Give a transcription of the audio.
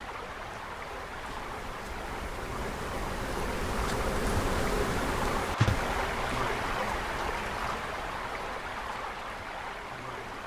(no speech)